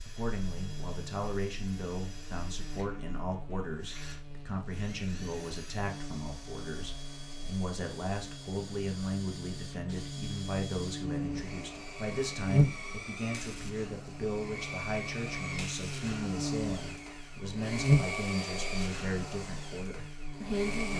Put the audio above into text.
Accordingly, while the Toleration Bill found support in all quarters, the Comprehension Bill was attacked from all quarters, and was at last coldly and languidly defended even by those who had introduced it. By this time, it began to appear that the bill which the High Churchmen were so keenly assailing was menaced by dangers from a very different quarter.